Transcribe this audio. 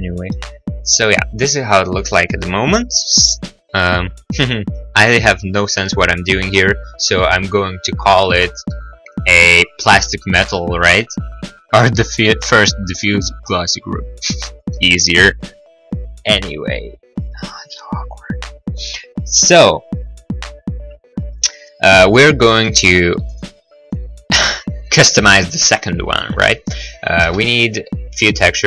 Anyway, so yeah, this is how it looks like at the moment. I have no sense what I'm doing here, so I'm going to call it a plastic metal, right? Or the first diffused glossy group. Easier. Anyway, it's so awkward. So we're going to customize the second one, right? We need few texture